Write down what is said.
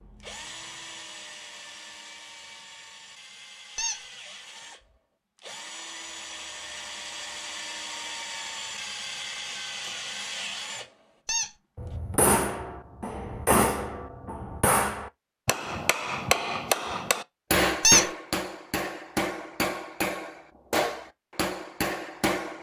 (no speech)